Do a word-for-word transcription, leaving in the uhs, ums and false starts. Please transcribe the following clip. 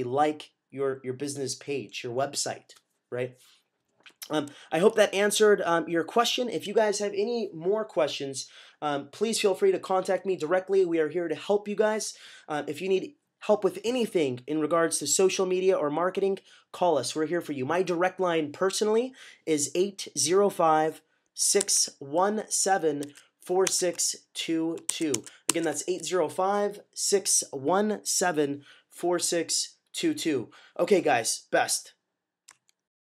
like your, your business page, your website, right? Um, I hope that answered um, your question. If you guys have any more questions, um, please feel free to contact me directly. We are here to help you guys. Uh, if you need help with anything in regards to social media or marketing, call us. We're here for you. My direct line personally is eight zero five, six one seven, four six two two. Again, that's eight zero five, six one seven, four six two two. Okay, guys, best.